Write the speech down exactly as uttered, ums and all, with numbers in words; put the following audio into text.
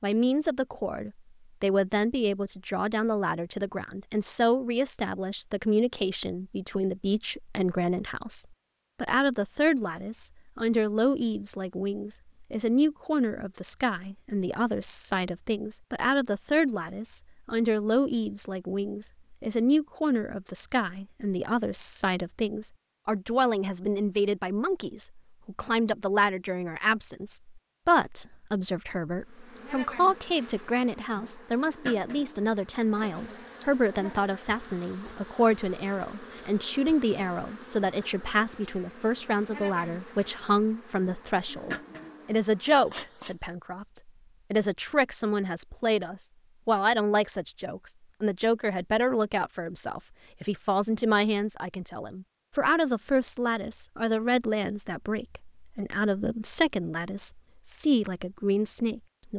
By means of the cord, they would then be able to draw down the ladder to the ground and so reestablish the communication between the beach and Granite House. But out of the third lattice, under low eaves like wings, is a new corner of the sky and the other side of things. But out of the third lattice, under low eaves like wings, is a new corner of the sky and the other side of things. Our dwelling has been invaded by monkeys, who climbed up the ladder during our absence. But, observed Herbert, from Claw Cave to Granite House, there must be at least another ten miles. Herbert then thought of fastening a cord to an arrow and shooting the arrow so that it should pass between the first rounds of the ladder, which hung from the threshold. "It is a joke," said Pencroft. "It is a trick someone has played us. Well, I don't like such jokes, and the joker had better look out for himself. If he falls into my hands, I can tell him. For out of the first lattice are the red lands that break, and out of the second lattice, sea like a green snake,